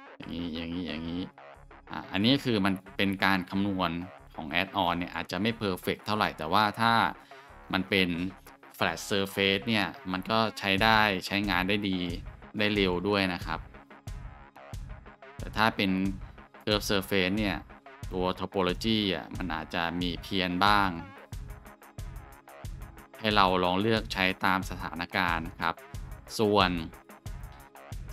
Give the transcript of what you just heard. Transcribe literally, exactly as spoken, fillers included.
อย่างงี้อย่างงี้อย่างงี้อ่าอันนี้คือมันเป็นการคำนวณของแอดออนเนี่ยอาจจะไม่เพอร์เฟกต์เท่าไหร่แต่ว่าถ้ามันเป็น Flash Surface เนี่ยมันก็ใช้ได้ใช้งานได้ดีได้เร็วด้วยนะครับแต่ถ้าเป็น Curve Surface เนี่ยตัว Topology อ่ะมันอาจจะมีเพี้ยนบ้างให้เราลองเลือกใช้ตามสถานการณ์ครับส่วน